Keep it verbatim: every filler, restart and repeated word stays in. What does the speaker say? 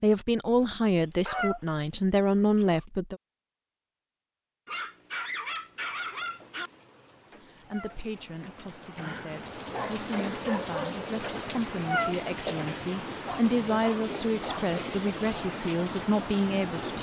They have been all hired this fortnight, and there are none left but the And the patron accosted and said, "The Signor Cinfa has left his compliments for your Excellency, and desires us to express the regret he feels at not being able to